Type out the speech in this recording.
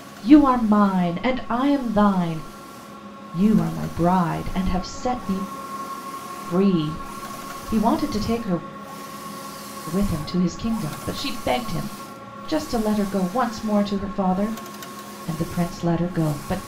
You are mine, and I am thine. You are my bride, and have set me free. He wanted to take her with him to his kingdom, but she begged him just to let her go once more to her father, and the prince let her go. But